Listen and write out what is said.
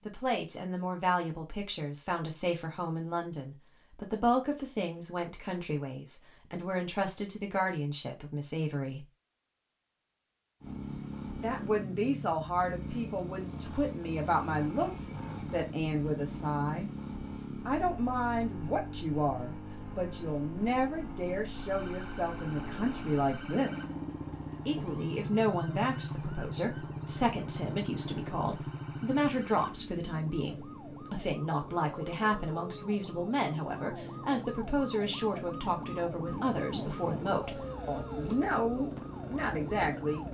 The plate and the more valuable pictures found a safer home in London, but the bulk of the things went country ways and were entrusted to the guardianship of Miss Avery. That wouldn't be so hard if people wouldn't twit me about my looks, said Anne with a sigh. I don't mind what you are, but you'll never dare show yourself in the country like this. Equally, if no one backs the proposer, second Sim it used to be called, the matter drops for the time being. A thing not likely to happen amongst reasonable men, however, as the proposer is sure to have talked it over with others before the moat. Oh, no, not exactly.